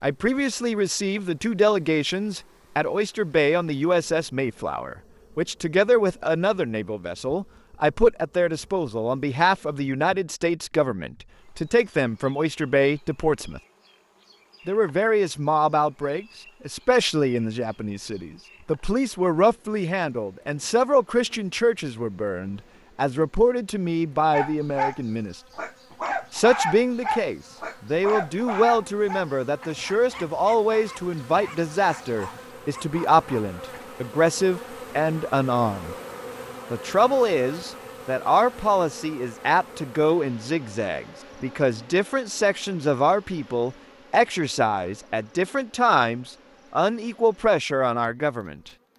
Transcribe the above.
I previously received the 2 delegations at Oyster Bay on the USS Mayflower, which, together with another naval vessel, I put at their disposal on behalf of the United States government to take them from Oyster Bay to Portsmouth. There were various mob outbreaks, especially in the Japanese cities. The police were roughly handled, and several Christian churches were burned, as reported to me by the American minister. Such being the case, they will do well to remember that the surest of all ways to invite disaster is to be opulent, aggressive, and unarmed. The trouble is that our policy is apt to go in zigzags, because different sections of our people exercise at different times unequal pressure on our government.